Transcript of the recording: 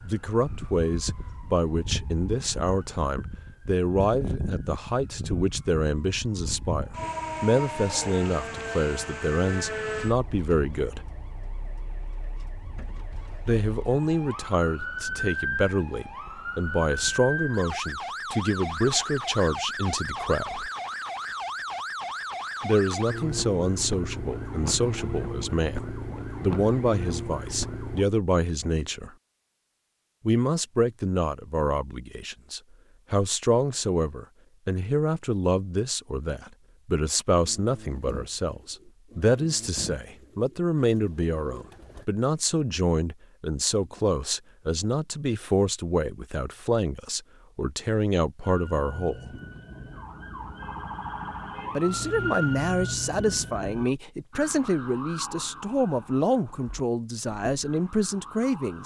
The corrupt ways by which, in this our time, they arrive at the height to which their ambitions aspire, manifestly enough declares that their ends cannot be very good. They have only retired to take a better leap, and by a stronger motion to give a brisker charge into the crowd. There is nothing so unsociable and sociable as man, the one by his vice, the other by his nature. We must break the knot of our obligations, how strong soever, and hereafter love this or that, but espouse nothing but ourselves. That is to say, let the remainder be our own, but not so joined and so close as not to be forced away without flaying us or tearing out part of our whole. But instead of my marriage satisfying me, it presently released a storm of long-controlled desires and imprisoned cravings.